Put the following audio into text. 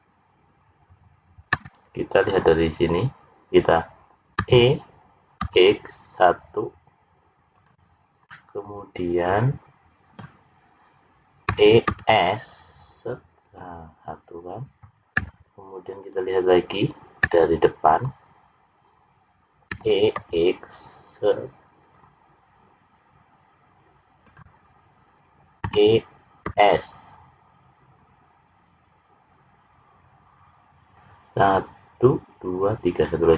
Kita lihat dari sini, kita X1, kemudian ES 1 kan, kemudian kita lihat lagi dari depan EX, ES 1, 2, 3, 1 lagi